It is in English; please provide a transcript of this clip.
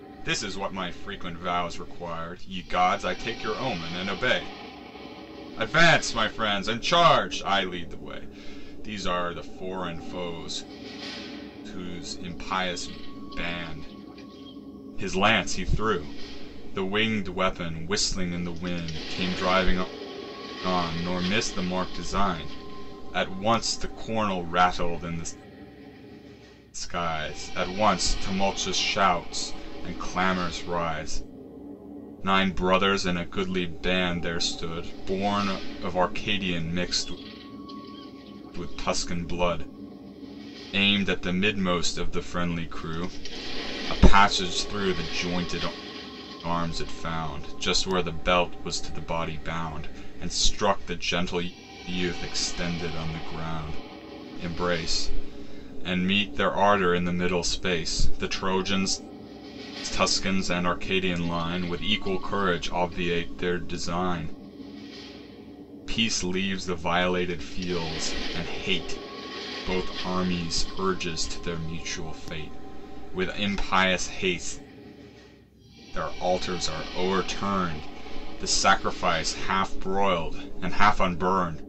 This is what my frequent vows required. Ye gods, I take your omen and obey. Advance, my friends, and charge! I lead the way. These are the foreign foes, whose impious band his lance he threw. The winged weapon, whistling in the wind, came driving on, nor missed the mark designed. At once the cornel rattled in the skies. At once tumultuous shouts and clamors rise. 9 brothers in a goodly band there stood, born of Arcadian mixed with Tuscan blood. Aimed at the midmost of the friendly crew, a passage through the jointed arms it found, just where the belt was to the body bound, and struck the gentle youth extended on the ground. Embrace, and meet their ardor in the middle space. The Trojans, Tuscans, and Arcadian line with equal courage obviate their design. Peace leaves the violated fields, and hate both armies urges to their mutual fate. With impious haste their altars are o'erturned, the sacrifice half broiled and half unburned.